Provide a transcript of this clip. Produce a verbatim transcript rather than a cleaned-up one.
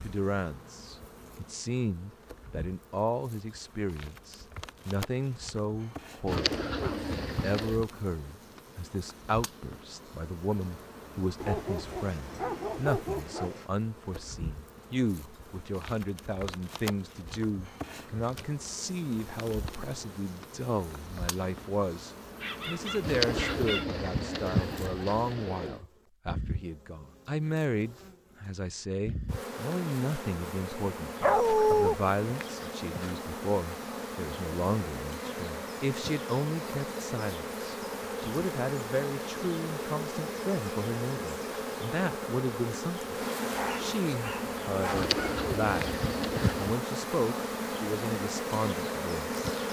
To Durrance, it seemed that in all his experience, nothing so horrible ever occurred as this outburst by the woman who was Ethne's friend. Nothing so unforeseen. You, with your hundred thousand things to do, cannot conceive how oppressively dull my life was. Missus Adair stood without style for a long while after he had gone. I married, as I say, knowing nothing against Horton. Of the violence that she had used before, there was no longer any strength. If she had only kept silence, she would have had a very true and constant friend for her neighbor, and that would have been something. She, however, laughed, and when she spoke, she was in a despondent voice.